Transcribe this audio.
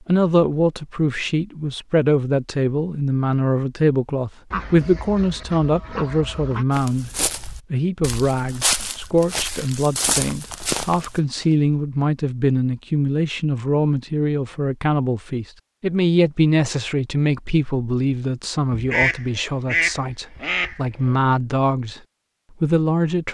Another waterproof sheet was spread over that table in the manner of a tablecloth, with the corners turned up over a sort of mound, a heap of rags, scorched and blood-stained, half concealing what might have been an accumulation of raw material for a cannibal feast. It may yet be necessary to make people believe that some of you ought to be shot at sight, like mad dogs, with a larger